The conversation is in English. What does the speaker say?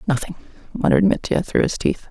Nothing, muttered Mitya through his teeth.